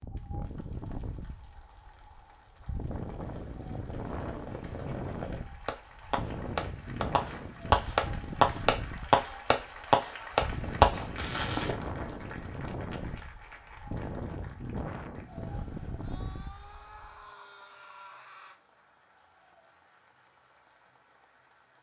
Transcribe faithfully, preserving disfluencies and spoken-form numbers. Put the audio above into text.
(no speech)